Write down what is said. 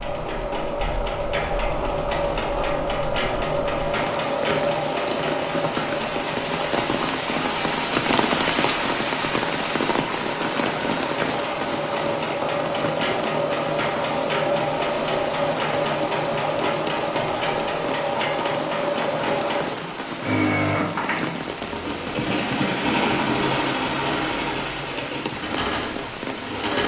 (no speech)